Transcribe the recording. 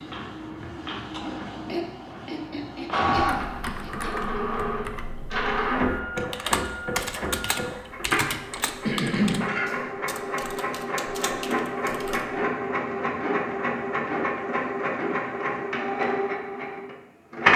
(no speech)